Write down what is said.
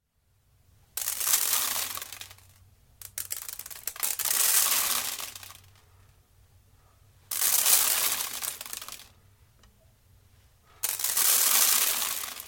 (no speech)